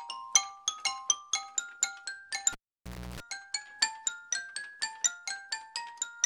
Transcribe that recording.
(no speech)